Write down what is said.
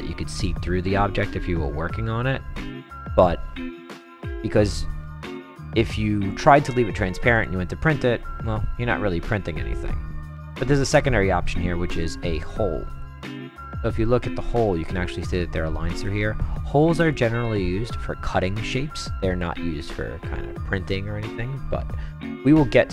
You could see through the object if you were working on it, but because if you tried to leave it transparent and you went to print it, well, you're not really printing anything. But there's a secondary option here, which is a hole. So if you look at the hole, you can actually see that there are lines through here. Holes are generally used for cutting shapes. They're not used for kind of printing or anything, but we will get